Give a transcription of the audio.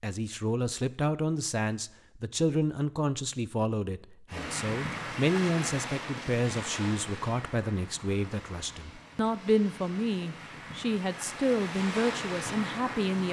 As each roller slipped out on the sands, the children unconsciously followed it, and so many unsuspected pairs of shoes were caught by the next wave that rushed in. Not been for me, she had still been virtuous and happy in the